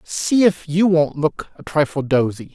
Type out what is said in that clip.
see if you won't look a trifle dozy.